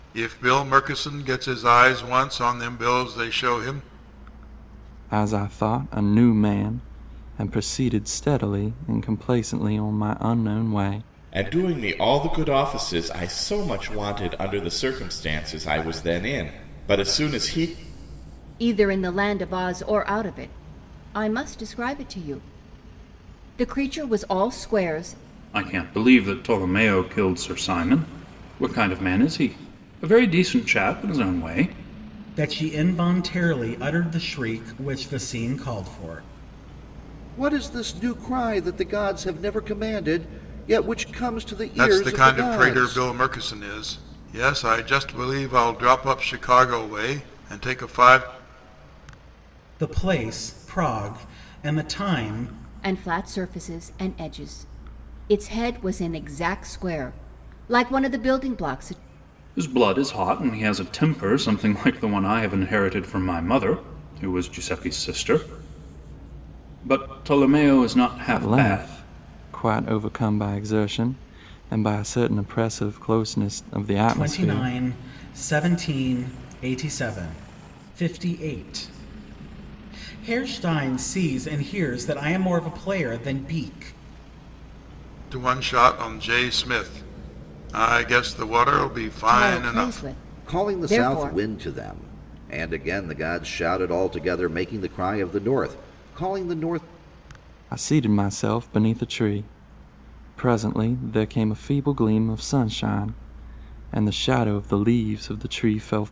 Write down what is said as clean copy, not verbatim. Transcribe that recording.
If Bill Murkison gets his eyes once on them bills they show him. As I thought, a new man, and proceeded steadily and complacently on my unknown way. And doing me all the good offices I so much wanted under the circumstances I was then in. But as soon as he... Either in the land of Oz or out of it. I must describe it to you. The creature was all squares. I can't believe that Ptolomeo killed Sir Simon. What kind of man is he? A very decent chap in his own way. That she involuntarily uttered the shriek which the scene called for. What is this new cry that the gods have never commanded, yet which comes to the ears of the gods? That's the kind of traitor Bill Murkison is. Yes, I just believe I'll drop up Chicago way and take a 5... The place, Prague, and the time... And flat surfaces and edges. Its head was an exact square, like one of the building blocks. His blood is hot, and he has a temper something like the one I have inherited from my mother, who was Giuseppe's sister. But Ptolomeo is not half bad. Quite overcome by exertion, and by a certain oppressive closeness of the atmosphere. 29, 17, 87, 58. Herr Stein sees and hears that I am more of a player than Beak. To 1 shot on J. Smith. I guess the water will be fine enough. Calling the south wind to them. And again the gods shouted all together, making the cry of the north. Calling the north... I seated myself beneath a tree. Presently there came a feeble gleam of sunshine, and the shadow of the leaves of the tree fell